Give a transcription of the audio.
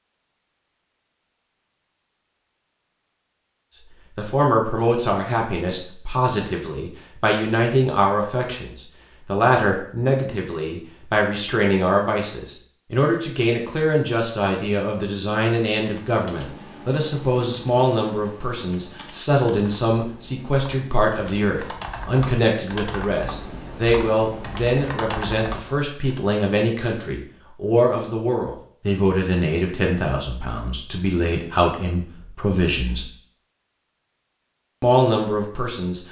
The former promotes our happiness positively by uniting our affections, the latter negatively by restraining our vices. In order to gain a clear and just idea of the design and end of government, let us suppose a small number of persons settled in some sequestered part of the earth, unconnected with the rest. They will then represent the first peopling of any country, or of the world. They voted an aid of £10,000 to be laid out in provisions. Small number of persons